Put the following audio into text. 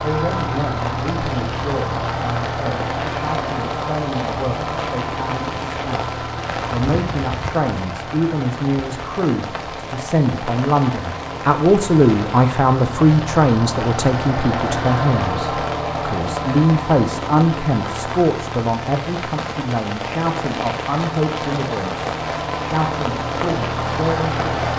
They then began reaching the shore on the coast, shouting and telling their work they cannot stop. They're making up trains, even as near as Crewe, to descend upon London. At Waterloo, I found the free trains that were taking people to their homes. Lean-faced, unkempt, scorched along every country lane, shouting of unhoped deliverance, shouting of torment, swearing